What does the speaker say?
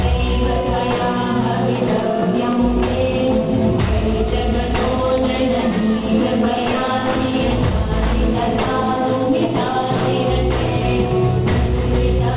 (no speech)